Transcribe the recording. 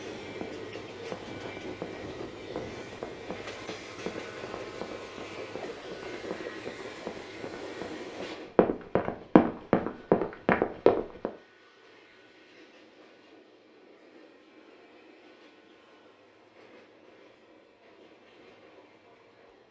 (no speech)